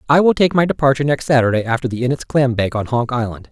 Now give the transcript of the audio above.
I will take my departure next Saturday after the Innit's Clam Bake on Honk Island.